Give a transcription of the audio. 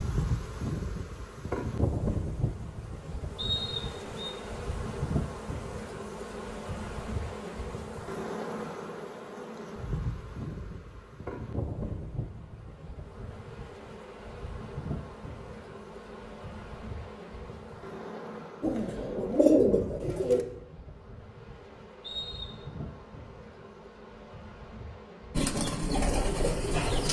(no speech)